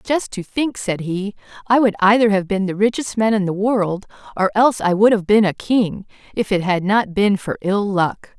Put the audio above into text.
"Just to think," said he, "I would either have been the richest man in the world, or else I would have been a king, if it had not been for ill luck."